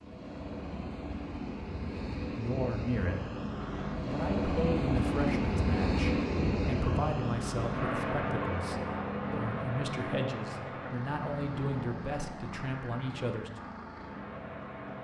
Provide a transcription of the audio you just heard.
nor near it. But I clothed in the freshman's match and provided myself with spectacles. And Mr. Hedges were not only doing their best to trample on each other's